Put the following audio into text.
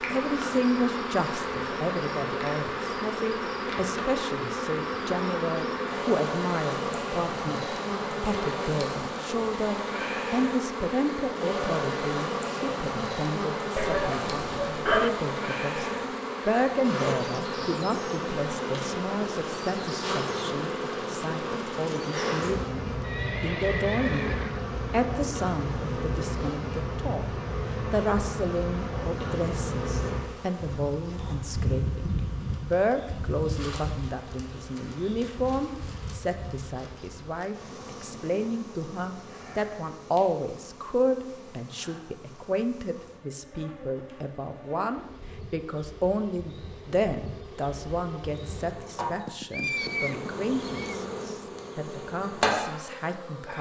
Everything was just as everybody else has it, especially Sir January, who admired apartments, patted Bertram's shoulder, and with parental authority superintended the setting up of all databooks. Berg and Vera could not repress their smiles of satisfaction at the sight of all this movement in their drawing-room, at the sound of the disconnected talk, the rustling of dresses, and the bowing and scraping. Berg, closely buttoned up in his new uniform, sat beside his wife, explaining to her that one always could and should be acquainted with people above one, because only then does one get satisfaction from acquaintances. At the countess with heightened